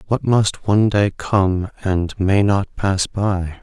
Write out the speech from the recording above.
what must one day come and may not pass by.